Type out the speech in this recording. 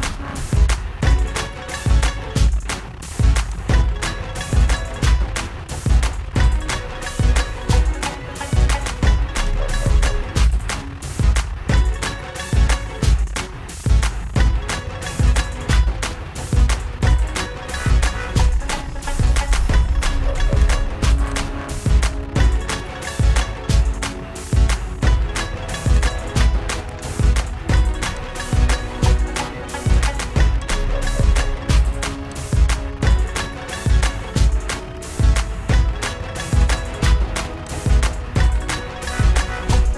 (no speech)